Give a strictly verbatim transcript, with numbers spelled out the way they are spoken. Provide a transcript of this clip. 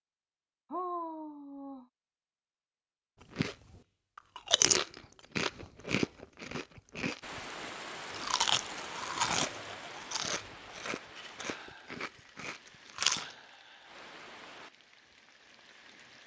Oh.